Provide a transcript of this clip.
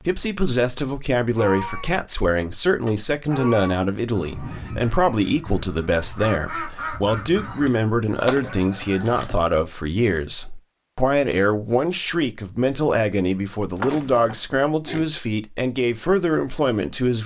Pipsy possessed a vocabulary for cat swearing certainly second to none out of Italy, and probably equal to the best there, while Duke remembered and uttered things he had not thought of for years. Quiet Air, one shriek of mental agony before the little dog scrambled to his feet and gave further employment to his